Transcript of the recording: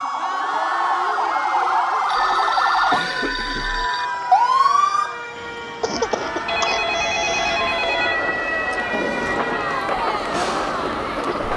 (no speech)